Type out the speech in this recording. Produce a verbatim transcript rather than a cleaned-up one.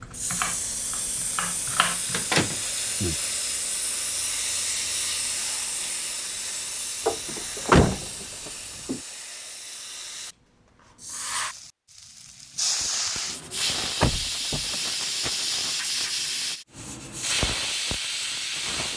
(no speech)